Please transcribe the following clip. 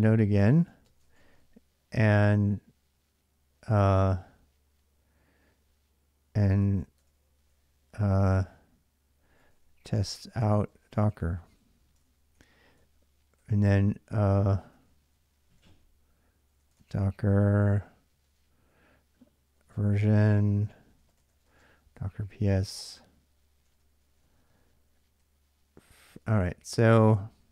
node again, and test out Docker, and then Docker version, Docker PS. All right, so